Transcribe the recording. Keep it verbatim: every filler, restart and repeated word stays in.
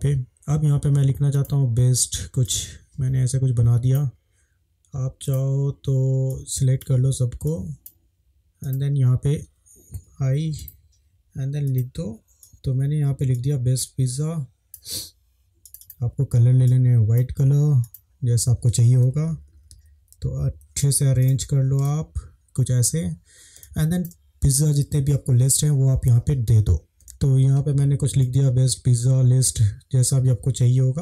पे। अब यहाँ पे मैं लिखना चाहता हूँ बेस्ड, कुछ मैंने ऐसा कुछ बना दिया। आप चाहो तो सिलेक्ट कर लो सबको एंड देन यहाँ पे आई एंड देन लिख दो। तो मैंने यहाँ पे लिख दिया बेस्ट पिज़्ज़ा। आपको कलर ले लेने वाइट कलर जैसा आपको चाहिए होगा, तो अच्छे से अरेंज कर लो आप कुछ ऐसे एंड देन पिज़्ज़ा जितने भी आपको लिस्ट हैं वो आप यहाँ पे दे दो। तो यहाँ पे मैंने कुछ लिख दिया बेस्ट पिज़्ज़ा लिस्ट, जैसा भी आपको चाहिए होगा।